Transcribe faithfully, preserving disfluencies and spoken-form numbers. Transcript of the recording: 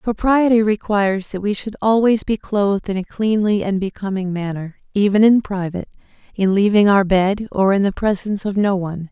Propriety requires that we should always be clothed in a cleanly and becoming manner, even in private, in leaving our bed or in the presence of no one.